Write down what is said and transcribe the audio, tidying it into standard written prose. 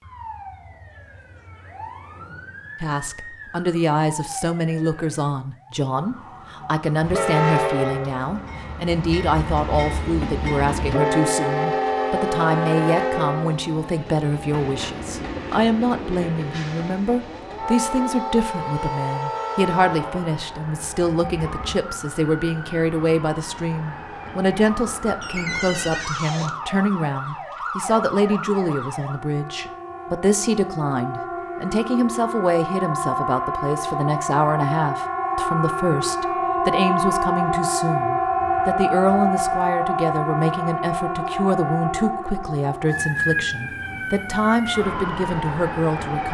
Task, under the eyes of so many lookers on. John, I can understand her feeling now, and indeed I thought all through that you were asking her too soon, but the time may yet come when she will think better of your wishes. I am not blaming you, remember? These things are different with a man. He had hardly finished and was still looking at the chips as they were being carried away by the stream, when a gentle step came close up to him, and turning round, he saw that Lady Julia was on the bridge. But this he declined, and taking himself away, hid himself about the place for the next hour and a half, from the first, that Ames was coming too soon, that the Earl and the Squire together were making an effort to cure the wound too quickly after its infliction, that time should have been given to her girl to recover.